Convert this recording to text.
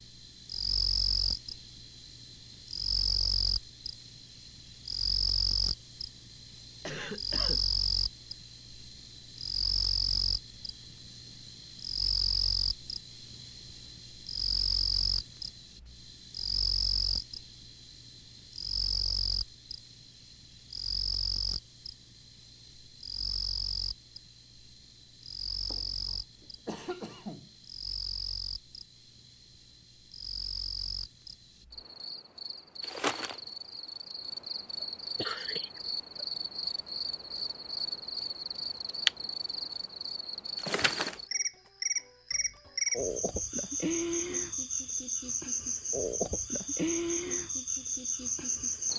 Oh.